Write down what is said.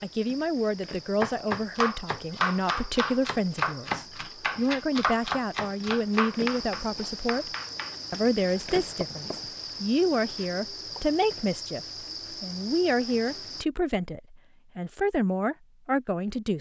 I give you my word that the girls I overheard talking are not particular friends of yours. You aren't going to back out, are you, and leave me without proper support? However, there is this difference. You are here to make mischief, and we are here to prevent it, and furthermore are going to do